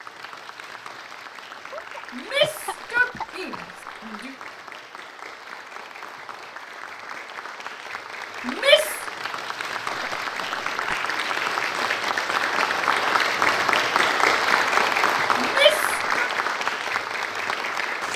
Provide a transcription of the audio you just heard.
Mr. Penis.